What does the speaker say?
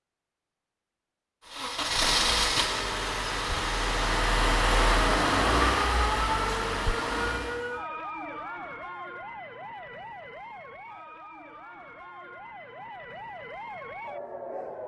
(no speech)